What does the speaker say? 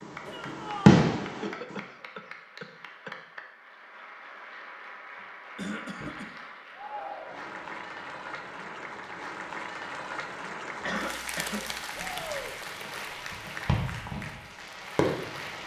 (no speech)